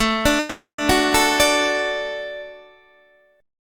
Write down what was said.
(no speech)